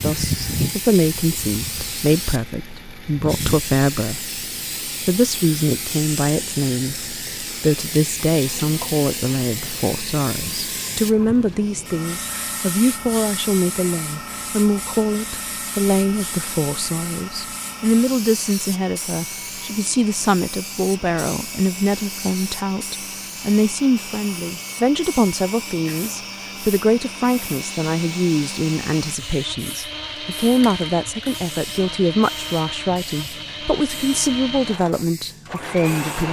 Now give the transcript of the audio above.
Thus was the maid conceived, made perfect, and brought to a fair birth. For this reason it came by its name, though to this day some call it the Lay of the Four Sorrows. To remember these things, of you four I shall make a lay, and will call it the Lay of the Four Sorrows. In the middle distance ahead of her, she could see the summit of Bullbarrow and of Nettlethorn Tout, and they seemed friendly. Ventured upon several themes, with a greater frankness than I had used in anticipations. I came out of that second effort guilty of much rash writing, but with considerable development of form diplomacy.